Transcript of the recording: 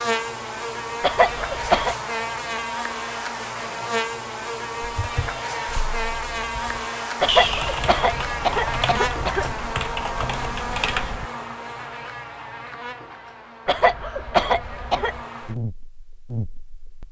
(no speech)